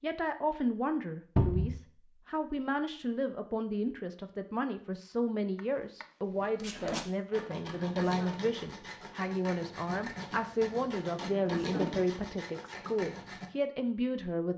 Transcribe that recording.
Yet I often wonder, Louise, how we managed to live upon the interest of that money for so many years." A wide respect in everything within the line of vision hanging on his arm as they wandered off daily in the peripatetic school. He had imbued her with